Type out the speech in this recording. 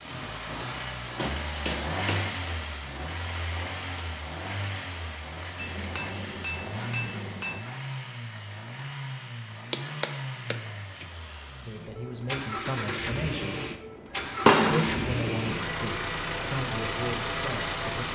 But he was making some explanation. This is what I wanted to see. Trying to avoid a spark, but the